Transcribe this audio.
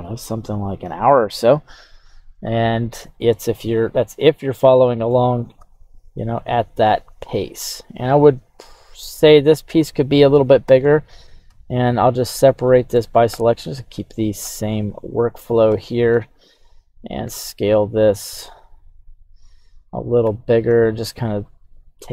something like an hour or so. And it's if you're following along, at that pace. And I would say this piece could be a little bit bigger, and I'll just separate this by selection to keep the same workflow here, and scale this a little bigger, just kind of